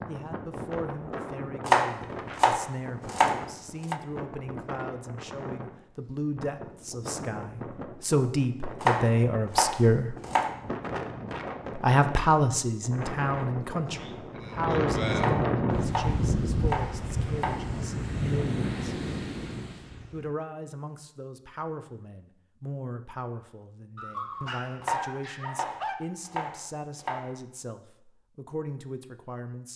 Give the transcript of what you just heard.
He had before him the fairy globe, the snare powers, seen through opening clouds and showing the blue depths of sky, so deep that they are obscure. I have palaces in town and country, houses, gardens, chases, forests, carriages, millions. He would arise amongst those powerful men, more powerful than they. In violent situations, instinct satisfies itself, according to its requirements,